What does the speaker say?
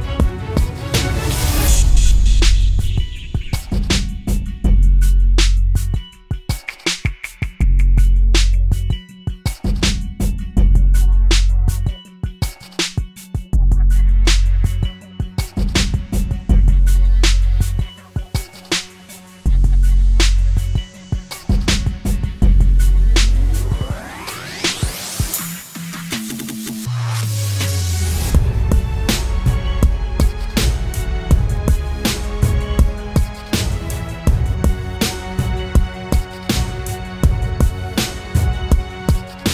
(no speech)